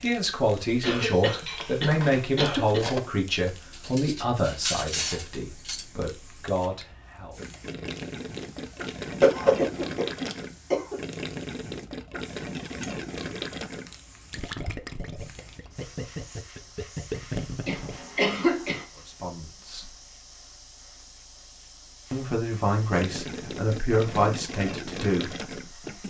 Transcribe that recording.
He has qualities, in short, that may make him a tolerable creature on the other side of 50, but God help. Correspondence. For the divine grace and a purified state to do.